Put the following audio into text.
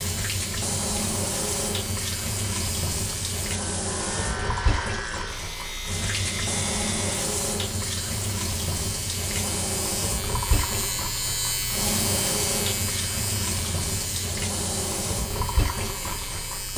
(no speech)